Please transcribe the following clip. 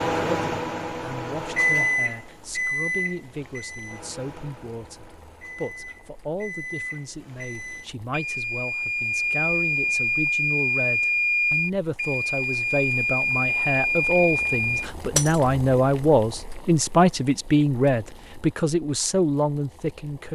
and washed her hair, scrubbing it vigorously with soap and water. But for all the difference it made, she might as well have been scouring its original red. I never thought I was vain about my hair of all things, but now I know I was, in spite of its being red, because it was so long and thick and curly.